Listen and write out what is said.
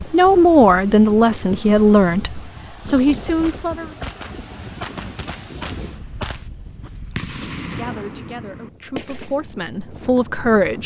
no more than the lesson he had learnt, so he soon fluttered gathered together a troop of horsemen, full of courage,